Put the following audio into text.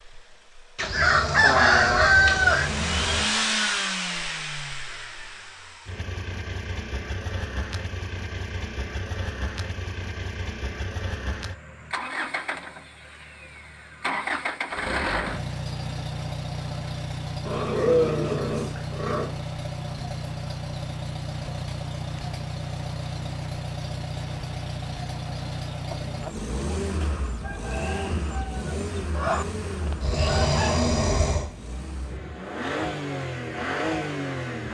(no speech)